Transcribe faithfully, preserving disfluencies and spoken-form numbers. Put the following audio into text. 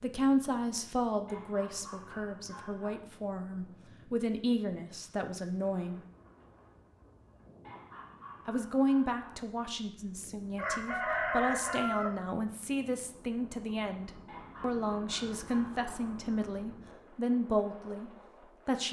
The Count's eyes followed the graceful curves of her white form with an eagerness that was annoying. I was going back to Washington soon, Yetive, but I'll stay on now and see this thing to the end. For long she was confessing timidly, then boldly, that she